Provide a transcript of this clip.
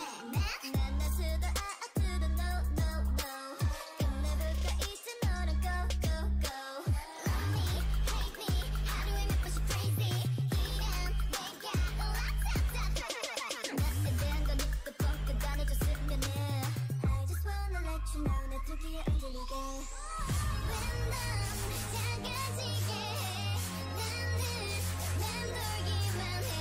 (no speech)